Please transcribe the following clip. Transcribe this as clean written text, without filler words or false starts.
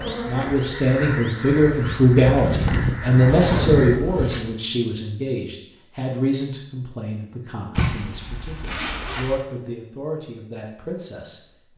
Notwithstanding her vigor and frugality, and the necessary wars in which she was engaged, had reason to complain of the commons in this particular; nor could the authority of that princess